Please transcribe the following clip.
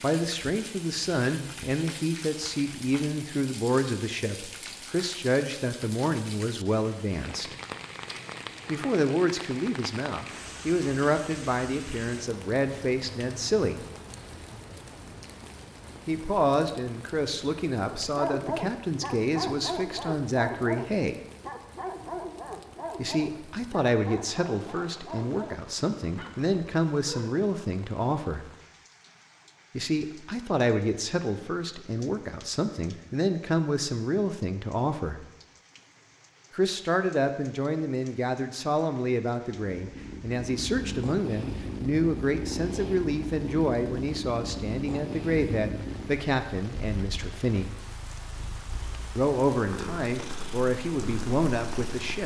By the strength of the sun and the heat that seeped even through the boards of the ship, Chris judged that the morning was well advanced. Before the words could leave his mouth, he was interrupted by the appearance of red-faced Ned Silly. He paused, and Chris, looking up, saw that the captain's gaze was fixed on Zachary Hay. You see, I thought I would get settled first and work out something, and then come with some real thing to offer. Chris started up and joined the men gathered solemnly about the grave, and as he searched among them, knew a great sense of relief and joy when he saw standing at the gravehead the captain and Mr. Finney. Row over in time, or if he would be blown up with the ship.